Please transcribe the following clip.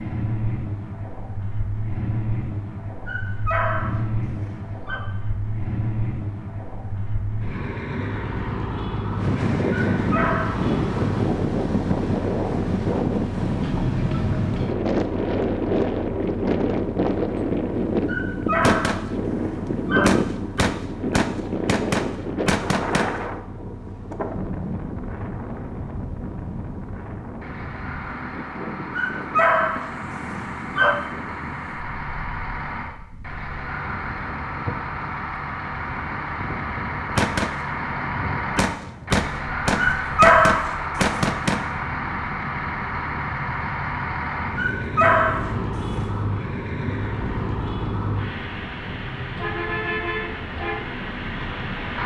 (no speech)